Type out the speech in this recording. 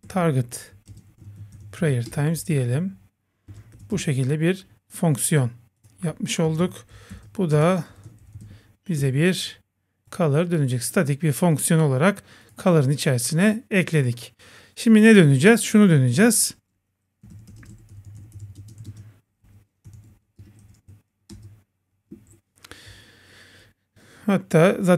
target prayer times diyelim. Bu şekilde bir fonksiyon yapmış olduk. Bu da bize bir color dönecek. Statik bir fonksiyon olarak color'ın içerisine ekledik. Şimdi ne döneceğiz? Şunu döneceğiz. Hatta zaten